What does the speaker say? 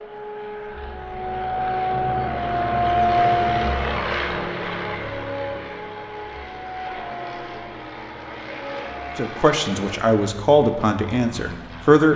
Questions which I was called upon to answer. Further